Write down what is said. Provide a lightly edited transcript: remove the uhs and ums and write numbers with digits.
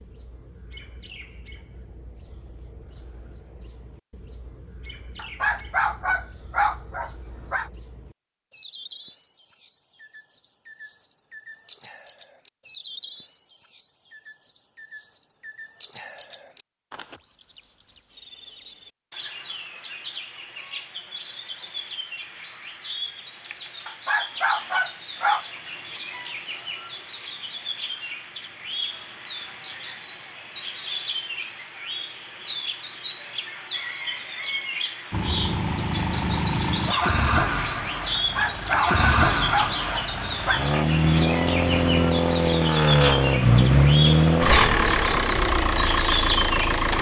(no speech)